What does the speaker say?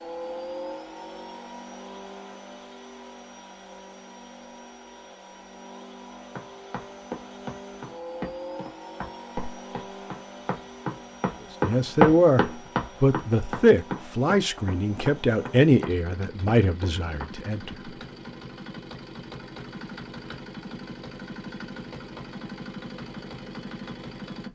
Yes, they were. But the thick fly screening kept out any air that might have desired to enter.